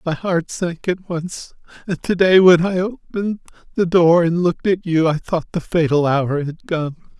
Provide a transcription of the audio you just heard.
My heart sank at once, and today when I opened the door and looked at you, I thought the fatal hour had come.